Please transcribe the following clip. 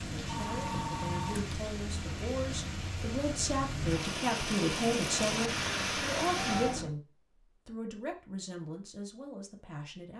The oars, the road southward to Captain Depot, etc., were all convincing through a direct resemblance as well as the passionate